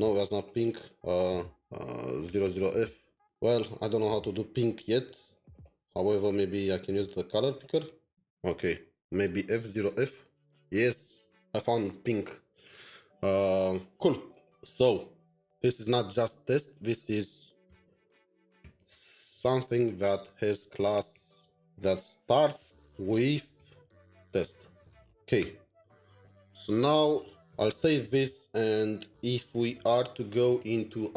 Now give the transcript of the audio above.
No, that's not pink. 00F. Well, I don't know how to do pink yet. However, maybe I can use the color picker. Okay, maybe F0F. Yes, I found pink. Cool. So this is not just test. This is something that has class that starts with test. Okay. So now I'll save this, and if we are to go into